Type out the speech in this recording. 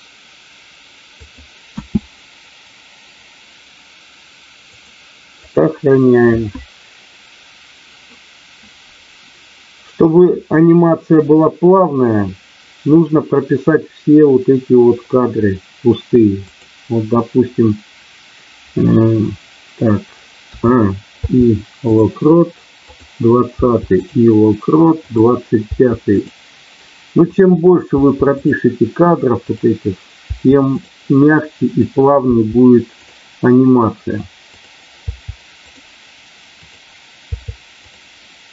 Сохраняем. Чтобы анимация была плавная, нужно прописать все вот эти вот кадры пустые. Вот, допустим, так, и локрот 20 и локрот 25. Ну, чем больше вы пропишете кадров вот этих, тем мягче и плавнее будет анимация.